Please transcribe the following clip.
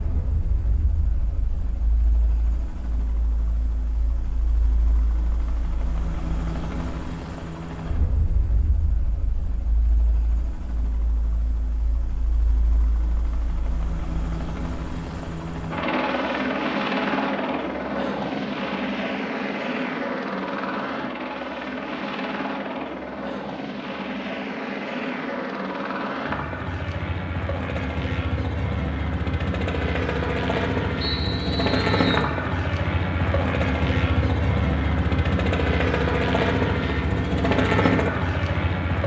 (no speech)